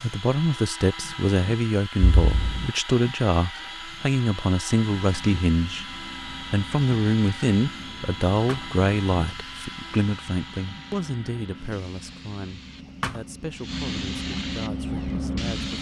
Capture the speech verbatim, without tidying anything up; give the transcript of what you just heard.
At the bottom of the steps was a heavy oaken door, which stood ajar, hanging upon a single rusty hinge, and from the room within, a dull, grey light glimmered faintly. It was indeed a perilous climb. That special providence which guards reckless lads